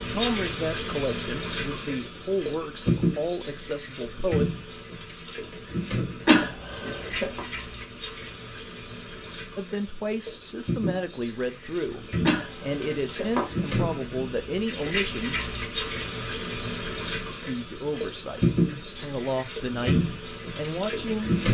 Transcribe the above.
Tom Rickmack's collection was the whole works of an all-accessible poet. Have been twice systematically read through, and it is hence improbable that any omissions due to oversight. Hung aloft the night, and watching